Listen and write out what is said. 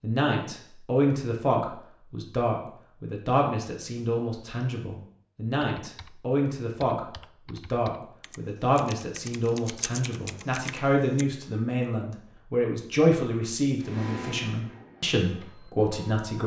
The night, owing to the fog, was dark, with a darkness that seemed almost tangible. Natty carried the news to the mainland, where it was joyfully received among the fishermen. "Mission?" quoted Natty